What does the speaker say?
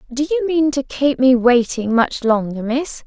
Do you mean to keep me waiting much longer, miss?